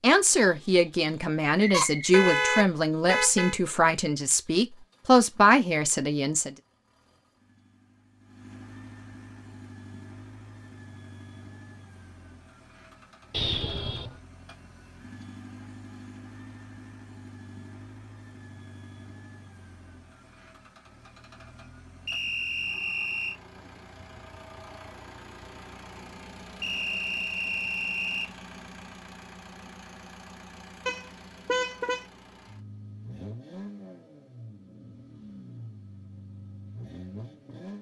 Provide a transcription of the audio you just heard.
"Answer," he again commanded, as the Jew with trembling lips seemed too frightened to speak. "Close by here," Citoyen said.